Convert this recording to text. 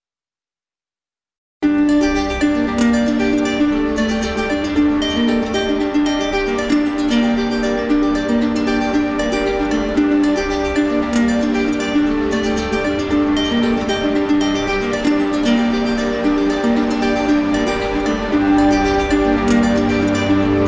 (no speech)